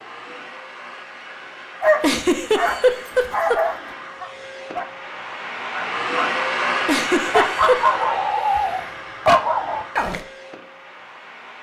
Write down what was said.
(no speech)